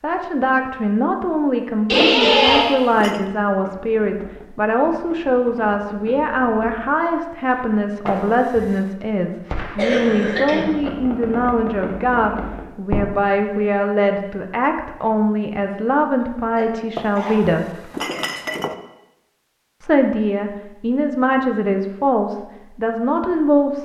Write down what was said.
Such a doctrine not only completely tranquilizes our spirit, but also shows us where our highest happiness or blessedness is, namely solely in the knowledge of God, whereby we are led to act only as love and piety shall lead us. This idea, inasmuch as it is false, does not involve